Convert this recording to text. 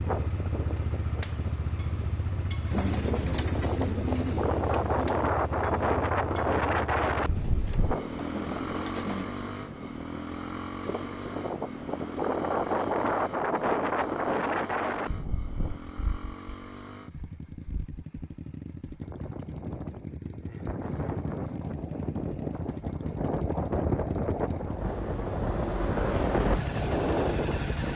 (no speech)